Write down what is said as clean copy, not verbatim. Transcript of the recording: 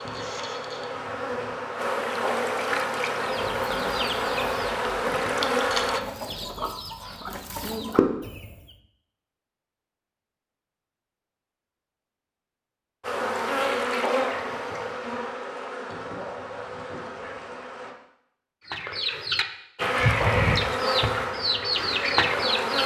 (no speech)